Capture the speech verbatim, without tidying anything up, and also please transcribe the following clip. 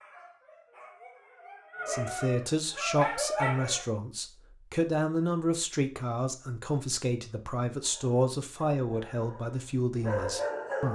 Some theatres, shops and restaurants cut down the number of streetcars and confiscated the private stores of firewood held by the fuel dealers.